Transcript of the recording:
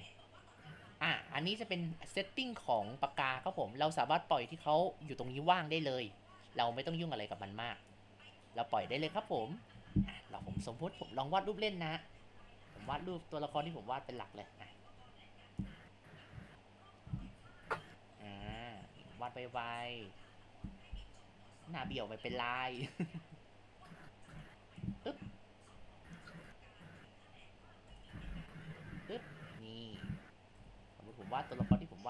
อันนี้จะเป็นเซตติ้งของปากกาครับผมเราสามารถปล่อยที่เขาอยู่ตรงนี้ว่างได้เลยเราไม่ต้องยุ่งอะไรกับมันมากเราปล่อยได้เลยครับผมผมสมมติผมลองวาดรูปเล่นนะผมวาดรูปตัวละครที่ผมวาดเป็นหลักเลยวาดไวๆหน้าเบี่ยวไปเป็นลายอึ๊บนี่สมมติผมวาดตัวละครที่ผมวาด